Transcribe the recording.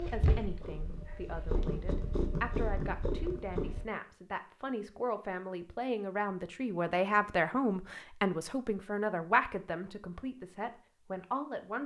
as anything the other related. After I'd got 2 dandy snaps at that funny squirrel family playing around the tree where they have their home, and was hoping for another whack at them to complete the set, when all at once